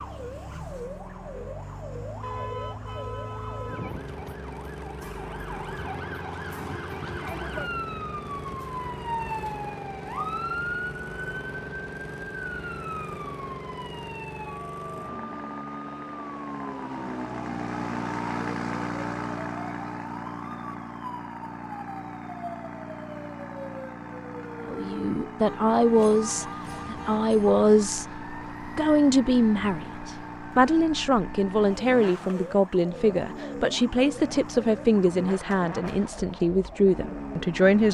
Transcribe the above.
That I was going to be married. Madeline shrunk involuntarily from the goblin figure, but she placed the tips of her fingers in his hand and instantly withdrew them. To join his